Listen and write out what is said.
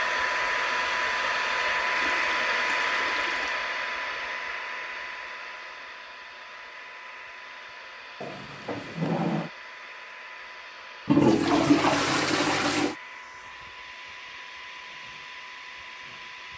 (no speech)